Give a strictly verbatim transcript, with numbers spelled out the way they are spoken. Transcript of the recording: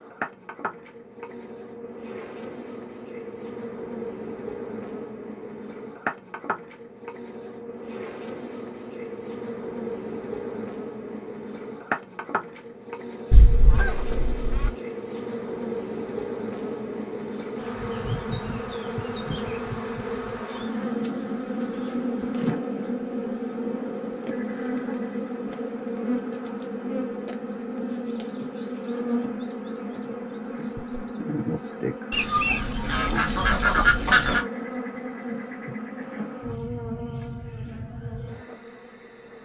Stick.